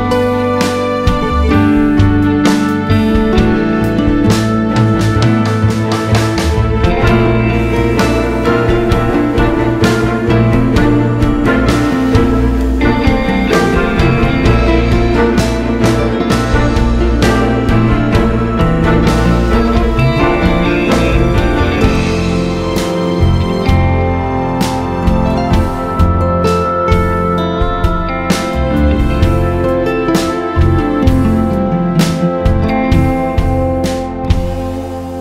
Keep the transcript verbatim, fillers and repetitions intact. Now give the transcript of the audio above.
(no speech)